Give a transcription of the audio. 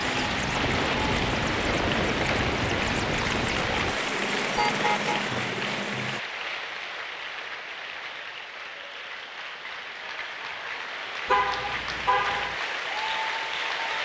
(no speech)